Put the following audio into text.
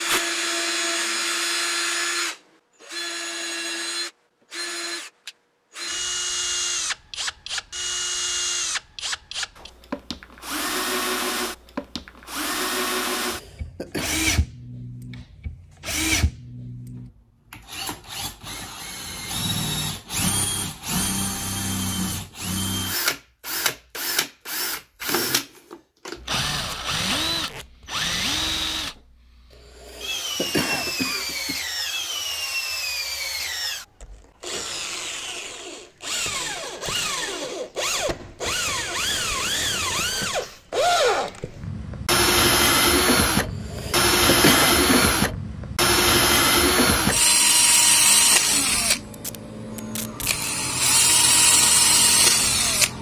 (no speech)